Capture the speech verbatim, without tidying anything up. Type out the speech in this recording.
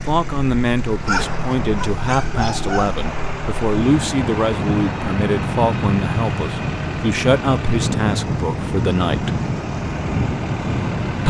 clock on the mantelpiece pointed to half past eleven before Lucy the Resolute permitted Falkland the Helpless to shut up his task book for the night.